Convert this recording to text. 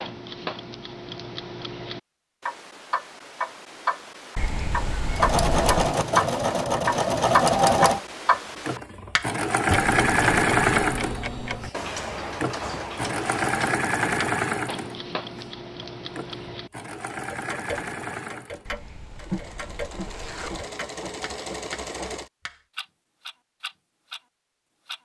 (no speech)